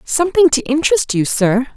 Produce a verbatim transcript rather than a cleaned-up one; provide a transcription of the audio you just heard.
Something to interest you, sir.